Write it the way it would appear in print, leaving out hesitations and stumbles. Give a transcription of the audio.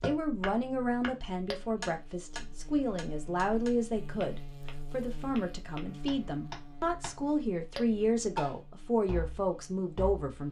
They were running around the pen before breakfast, squealing as loudly as they could for the farmer to come and feed them. Not school here 3 years ago, afore your folks moved over from